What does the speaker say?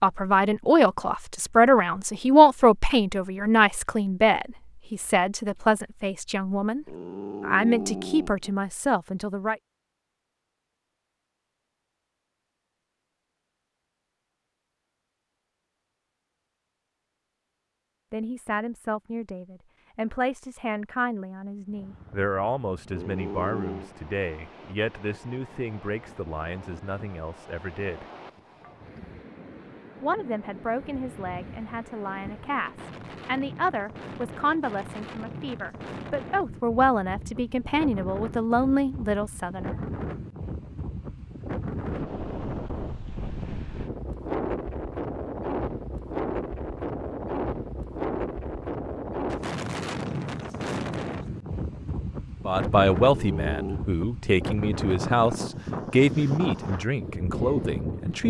I'll provide an oilcloth to spread around so he won't throw paint over your nice clean bed," he said to the pleasant-faced young woman. I meant to keep her to myself until the right Then he sat himself near David and placed his hand kindly on his knee. There are almost as many barrooms today, yet this new thing breaks the lines as nothing else ever did. One of them had broken his leg and had to lie in a cast, and the other was convalescing from a fever, but both were well enough to be companionable with the lonely little Southerner. Bought by a wealthy man who, taking me to his house, gave me meat and drink and clothing and treated